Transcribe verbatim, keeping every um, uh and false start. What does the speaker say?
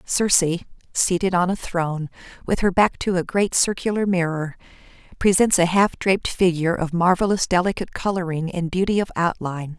Circe, seated on a throne, with her back to a great circular mirror, presents a half-draped figure of marvelous delicate coloring and beauty of outline.